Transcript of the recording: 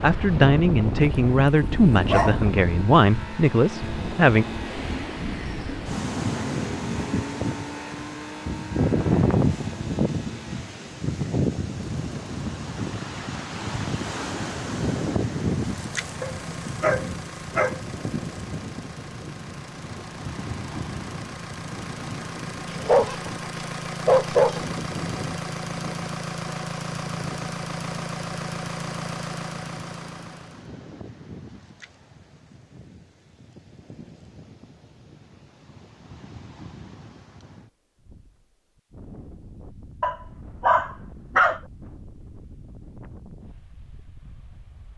After dining and taking rather too much of the Hungarian wine, Nicholas, having